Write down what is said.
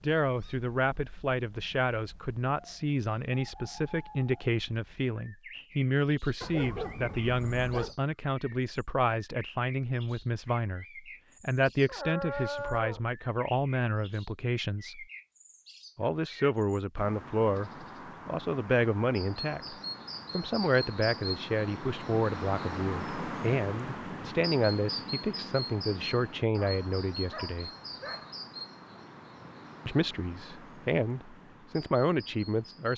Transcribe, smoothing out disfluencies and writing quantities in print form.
Darrow, through the rapid flight of the shadows, could not seize on any specific indication of feeling. He merely perceived that the young man was unaccountably surprised at finding him with Miss Viner, and that the extent of his surprise might cover all manner of implications. All this silver was upon the floor, also the bag of money intact. From somewhere at the back of the shed he pushed forward a block of wood, and, standing on this, he fixed something to the short chain I had noted yesterday. Mysteries, and, since my own achievements are